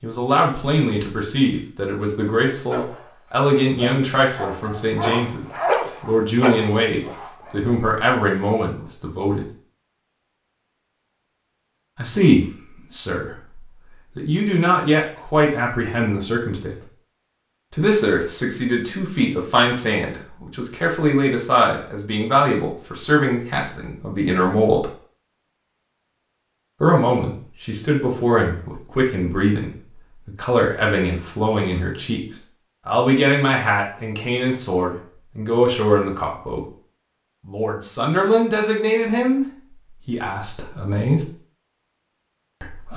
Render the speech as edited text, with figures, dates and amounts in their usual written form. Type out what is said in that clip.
he was allowed plainly to perceive that it was the graceful, elegant young trifler from St. James's, Lord Julian Wade, to whom her every moment was devoted. "I see, sir, that you do not yet quite apprehend the circumstance." To this earth succeeded 2 feet of fine sand, which was carefully laid aside as being valuable for serving the casting of the inner mold. For a moment she stood before him with quickened breathing, the color ebbing and flowing in her cheeks. "I'll be getting my hat and cane and sword, and go ashore in the cockboat." "Lord Sunderland designated him?" he asked, amazed.